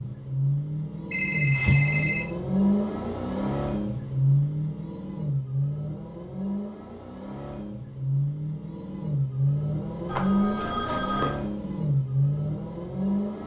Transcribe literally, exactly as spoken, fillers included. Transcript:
(no speech)